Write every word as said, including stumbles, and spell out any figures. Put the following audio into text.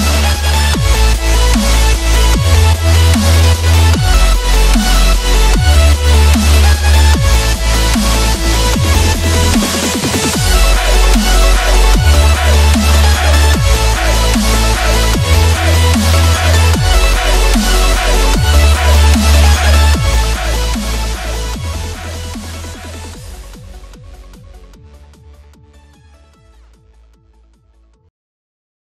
(no speech)